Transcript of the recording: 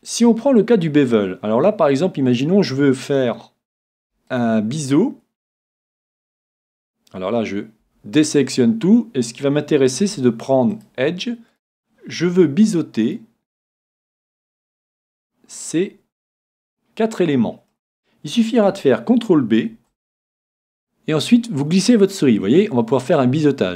Si on prend le cas du bevel, alors là, par exemple, imaginons, je veux faire un biseau. Alors là, je désélectionne tout, et ce qui va m'intéresser, c'est de prendre Edge. Je veux biseauter ces 4 éléments. Il suffira de faire CTRL B, et ensuite, vous glissez votre souris. Vous voyez, on va pouvoir faire un biseautage.